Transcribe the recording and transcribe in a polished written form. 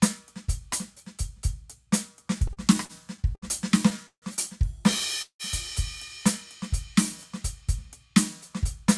(no speech)